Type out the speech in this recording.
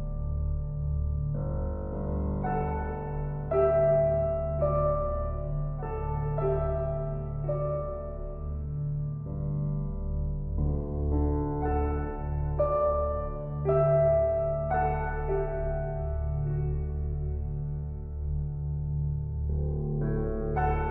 (no speech)